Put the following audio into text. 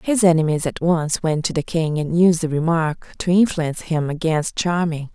His enemies at once went to the king and used the remark to influence him against Charming.